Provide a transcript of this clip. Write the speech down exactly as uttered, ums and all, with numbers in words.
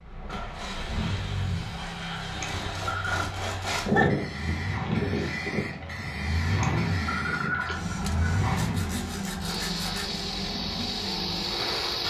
(no speech)